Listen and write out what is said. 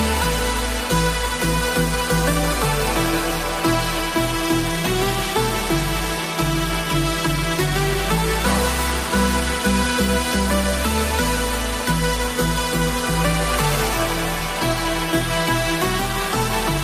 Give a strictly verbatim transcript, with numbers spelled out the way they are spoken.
(no speech)